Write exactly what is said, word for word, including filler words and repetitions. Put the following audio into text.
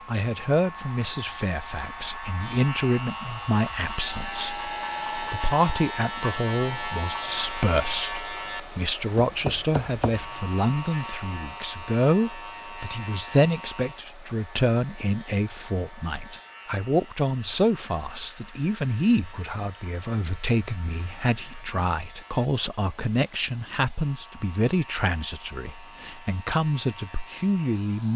I had heard from Missus Fairfax in the interim of my absence. The party at the Hall was dispersed. Mister Rochester had left for London three weeks ago, but he was then expected to return in a fortnight. I walked on so fast that even he could hardly have overtaken me had he tried, because our connection happens to be very transitory, and comes at a peculiarly